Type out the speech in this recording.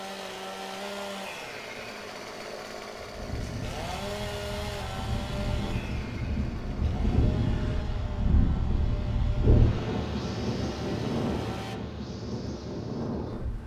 (no speech)